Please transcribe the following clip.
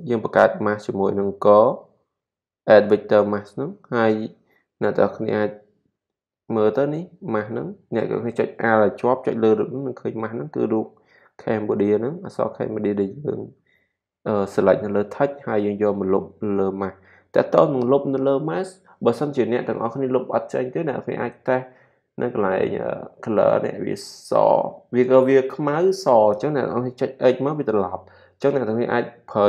dương bậc cát mà chỉ mỗi nâng có add vector mass nó hay là ta không ai mở tới ní mà nó nhảy cái chạy a là chóp chạy lơ được nó khơi mà nó từ được Cambodia nó so Cambodia để select là touch hay dùng do một lục lơ mà ta to một lục lơ mass bởi xong chuyện này thằng nó không đi lục ở trên cái nào phải ai ta nó lại color này vì sò việc không máu sò chỗ này nó chạy ấy mới bị tự lập chỗ này thằng ai